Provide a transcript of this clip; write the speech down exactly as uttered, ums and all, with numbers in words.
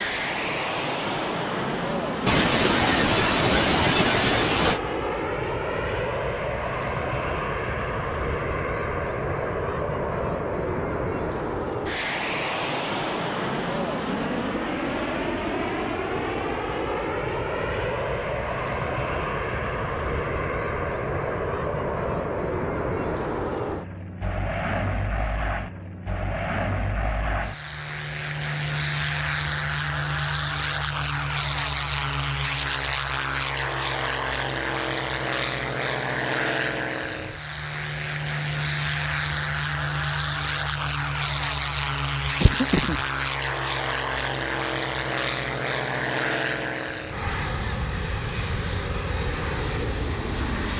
(no speech)